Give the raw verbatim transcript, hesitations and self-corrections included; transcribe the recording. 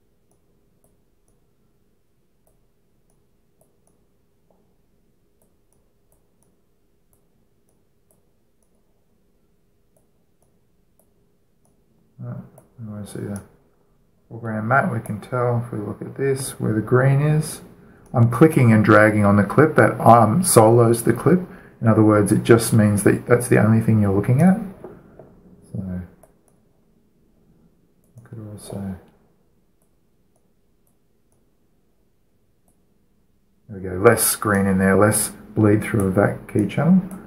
You want to see the foreground matte. We can tell if we look at this where the green is. I'm clicking and dragging on the clip. That um, solos the clip. In other words, it just means that that's the only thing you're looking at. So I could also, there we go, less green in there, less bleed through of that key channel.